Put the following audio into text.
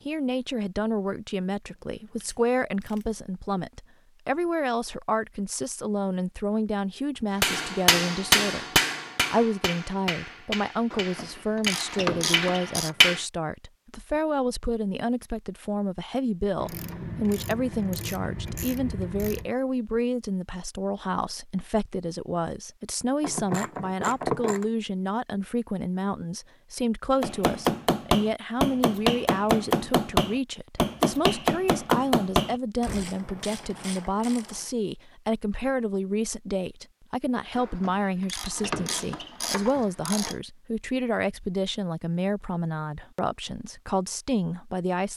Here nature had done her work geometrically, with square and compass and plummet. Everywhere else her art consists alone in throwing down huge masses together in disorder. I was getting tired, but my uncle was as firm and straight as he was at our first start. The farewell was put in the unexpected form of a heavy bill, in which everything was charged, even to the very air we breathed in the pastoral house, infected as it was. Its snowy summit, by an optical illusion not unfrequent in mountains, seemed close to us, and yet how many weary hours it took to reach it. This most curious island has evidently been projected from the bottom of the sea at a comparatively recent date. I could not help admiring his persistency, as well as the hunters, who treated our expedition like a mere promenade. Eruptions, called Sting by the Icelandic